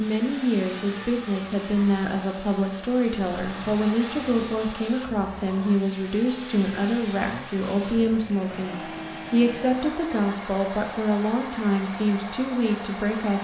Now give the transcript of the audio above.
many years his business had been that of a public story teller, but when Mr. Goforth came across him he was reduced to an utter wreck through opium smoking. He accepted the gospel, but for a long time seemed too weak to break off